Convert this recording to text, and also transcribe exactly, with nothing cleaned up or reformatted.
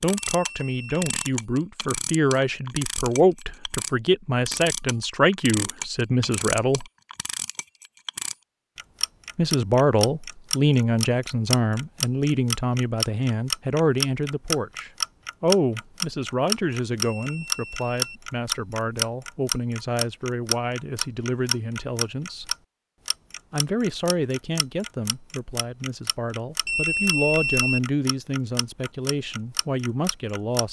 Don't talk to me, don't, you brute, for fear I should be provoked to forget my sect and strike you, said Missus Rattle. Missus Bartle, leaning on Jackson's arm and leading Tommy by the hand, had already entered the porch. "Oh, Missus Rogers is a-goin'," replied Master Bardell, opening his eyes very wide as he delivered the intelligence. "I'm very sorry they can't get them," replied Missus Bardell, "but if you law gentlemen do these things on speculation, why you must get a law